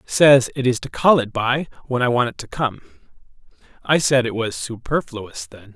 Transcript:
says it is to call it by when I want it to come. I said it was superfluous then.